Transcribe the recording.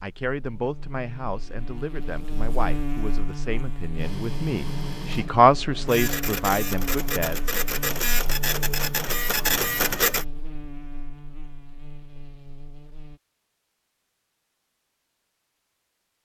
I carried them both to my house and delivered them to my wife, who was of the same opinion with me. She caused her slaves to provide them good beds,